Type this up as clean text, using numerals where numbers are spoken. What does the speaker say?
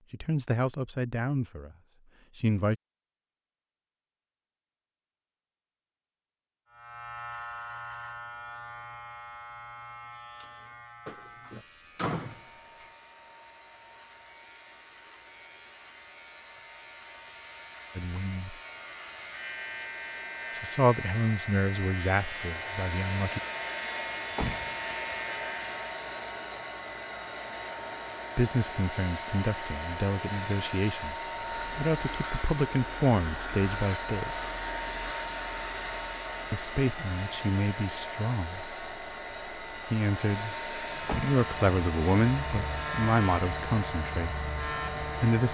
She turns the house upside down for us. She invites She saw that Helen's nerves were exasperated by the unlucky business concerns conducting a delicate negotiation, but ought to keep the public informed stage by stage. The space in which you may be strong. He answered, "You are a clever little woman, but my motto is concentrate." And to this